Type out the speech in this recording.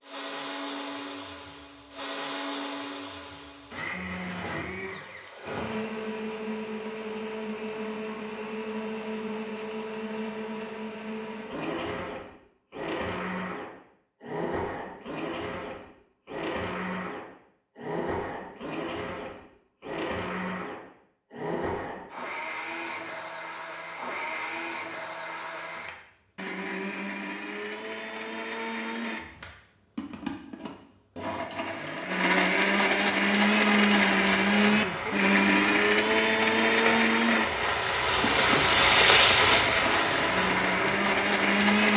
(no speech)